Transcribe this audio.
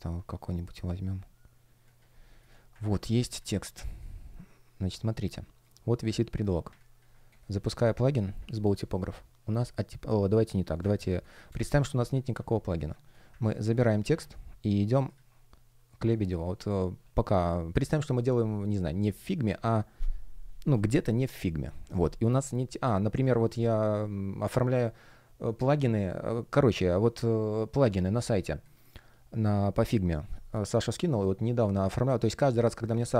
какой-нибудь возьмем. Вот, есть текст. Значит, смотрите. Вот висит предлог. Запуская плагин SBO типограф, у нас... давайте не так. Давайте представим, что у нас нет никакого плагина. Мы забираем текст и идем к Лебедеву. Вот пока... Представим, что мы делаем, не знаю, не в фигме, а... Ну, где-то не в фигме. Вот. И у нас нет... например, вот я оформляю плагины... Короче, вот плагины на сайте по фигме Саша скинул, и вот недавно оформлял. То есть каждый раз, когда мне Саша